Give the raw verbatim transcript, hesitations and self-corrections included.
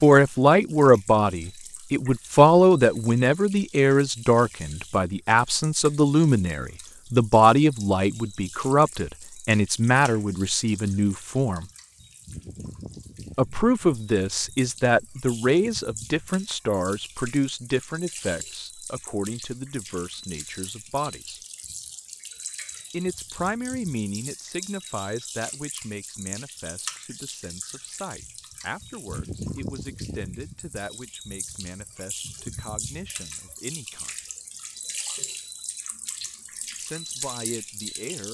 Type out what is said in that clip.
For if light were a body, it would follow that whenever the air is darkened by the absence of the luminary, the body of light would be corrupted, and its matter would receive a new form. A proof of this is that the rays of different stars produce different effects according to the diverse natures of bodies. In its primary meaning, it signifies that which makes manifest to the sense of sight. Afterwards, it was extended to that which makes manifest to cognition of any kind. Since by it the air